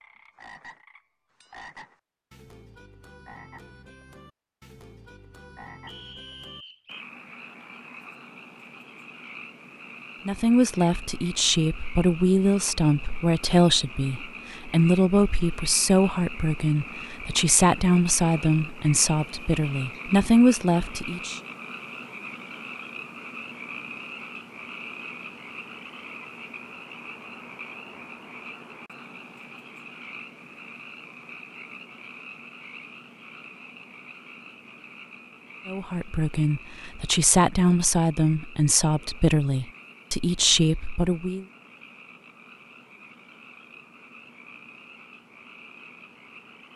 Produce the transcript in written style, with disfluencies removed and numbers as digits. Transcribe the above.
Nothing was left to each sheep but a wee little stump where a tail should be, and Little Bo Peep was so heartbroken that she sat down beside them and sobbed bitterly. Nothing was left to each. So heartbroken that she sat down beside them and sobbed bitterly. To each sheep but a wee.